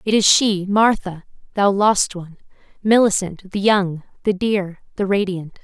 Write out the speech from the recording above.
It is she, Martha, thou lost one, Millicent, the young, the dear, the radiant.